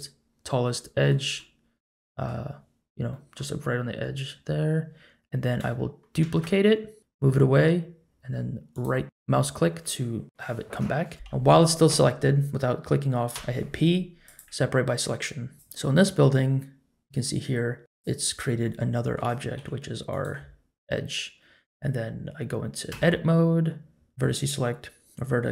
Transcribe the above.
tallest edge, you know, just right on the edge there. And then I will duplicate it, move it away, and then right mouse click to have it come back. And while it's still selected, without clicking off, I hit P, separate by selection. So in this building, you can see here, it's created another object, which is our edge. And then I go into edit mode, vertex select, a vertex.